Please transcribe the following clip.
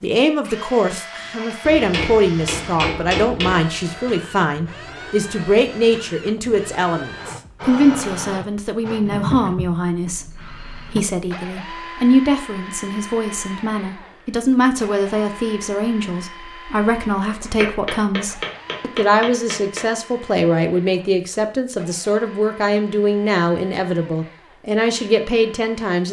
The aim of the course, I'm afraid I'm quoting Miss Scott, but I don't mind, she's really fine, is to break nature into its elements. Convince your servant that we mean no harm, Your Highness, he said eagerly, a new deference in his voice and manner. It doesn't matter whether they are thieves or angels. I reckon I'll have to take what comes. That I was a successful playwright would make the acceptance of the sort of work I am doing now inevitable, and I should get paid 10 times